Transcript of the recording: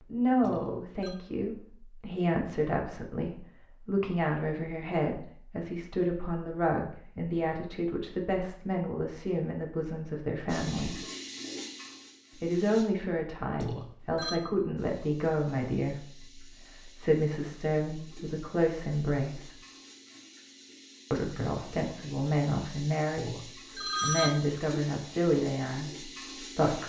"No, thank you," he answered absently, looking out over her head, as he stood upon the rug in the attitude which the best men will assume in the bosoms of their families. "It is only for a time, else I couldn't let thee go, my dear," said Mrs. Sterling, with a close embrace. "But ostensible men often marry, and then discover how silly they are," thought